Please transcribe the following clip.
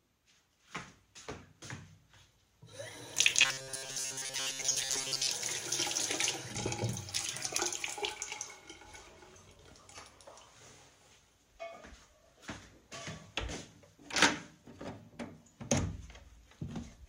(no speech)